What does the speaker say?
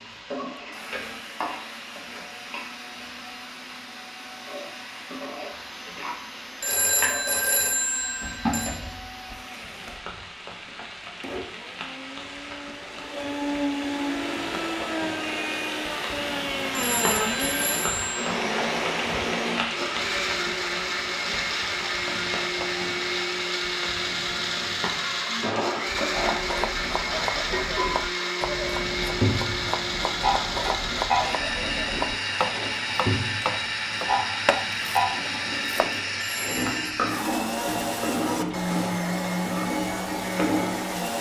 (no speech)